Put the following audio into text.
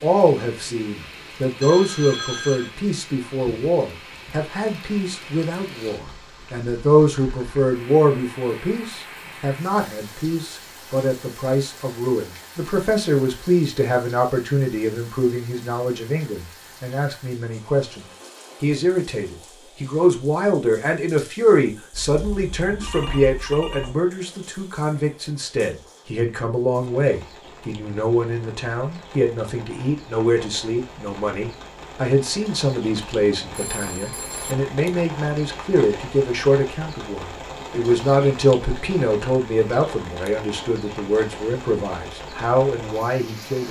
All have seen that those who have preferred peace before war have had peace without war, and that those who preferred war before peace have not had peace, but at the price of ruin. The professor was pleased to have an opportunity of improving his knowledge of England, and asked me many questions. He is irritated. He grows wilder, and in a fury, suddenly turns from Pietro and murders the 2 convicts instead. He had come a long way. He knew no one in the town. He had nothing to eat, nowhere to sleep, no money. I had seen some of these plays in Catania, and it may make matters clearer to give a short account of one. It was not until Peppino told me about them that I understood that the words were improvised. How and why he killed